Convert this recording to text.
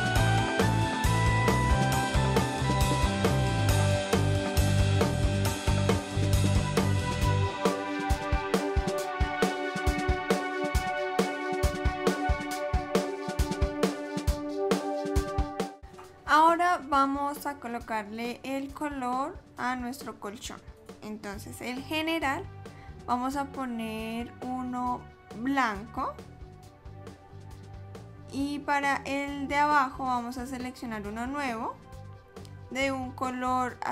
Ahora vamos a colocarle el color a nuestro colchón. Entonces el general vamos a poner uno blanco y para el de abajo vamos a seleccionar uno nuevo de un color